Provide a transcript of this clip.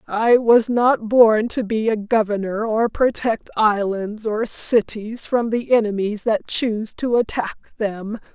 I was not born to be a governor or protect islands or cities from the enemies that choose to attack them.